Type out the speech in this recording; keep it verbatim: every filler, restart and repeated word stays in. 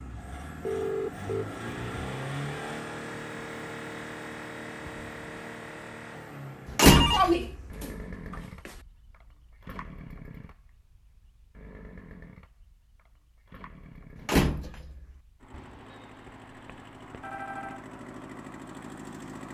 (no speech)